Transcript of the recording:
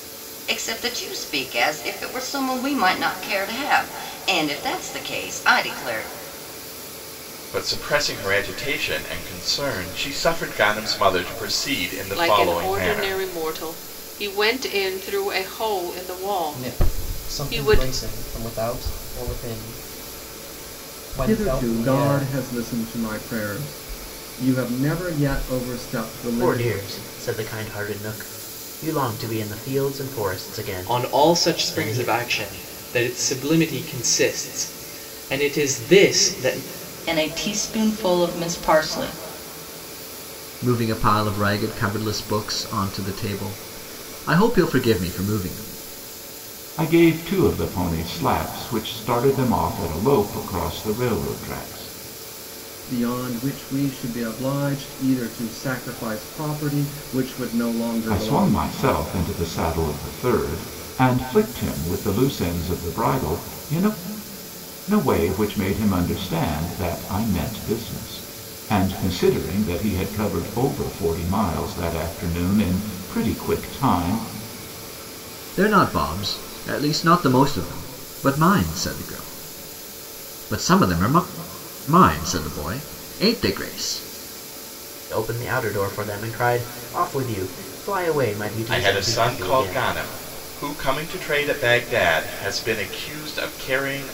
Except that you speak as if it were someone we might not care to have, and if that's the case, I declare..." But suppressing her agitation and concern, she suffered Ganem's mother to proceed in the following manner. Like an ordinary mortal, he went in through a hole in the wall. Nip, something bracing from without or within. Hitherto, God has listened to my prayers. You have never yet overstepped the limit. 4 years, said the kind-hearted Nook. You long to be in the fields and forests again. On all such springs of action, that its sublimity consists, and it is this that... And a teaspoonful of minced parsley. Moving a pile of ragged, cupboardless books onto the table. I hope you'll forgive me for moving them. I gave 2 of the ponies slaps, which started them off at a lope across the railroad tracks. Beyond which we should be obliged either to sacrifice property, which would no longer belong. I swung myself into the saddle of the 3rd, and flicked him with the loose ends of the bridle in a way which made him understand that I meant business. And considering that he had covered over 40 miles that afternoon in pretty quick time... "They're not Bob's, at least not the most of them, but mine," said the girl. "But some of them are mine," said the boy. "Ain't they, Grace?" He opened the outer door for them and cried, "Off with you, fly away, my beauty." I had a son called Ganem, who, coming to trade at Baghdad, has been accused of carrying